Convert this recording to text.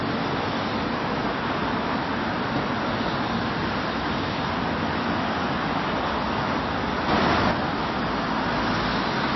(no speech)